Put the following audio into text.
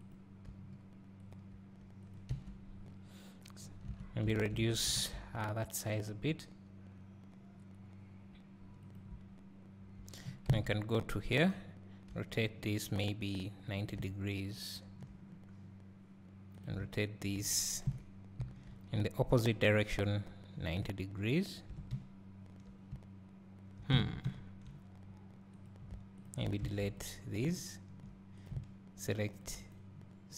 Maybe reduce that size a bit. I can go to here, rotate this maybe 90 degrees and rotate this in the opposite direction 90 degrees. Maybe delete this, select